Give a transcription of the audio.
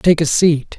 Take a seat.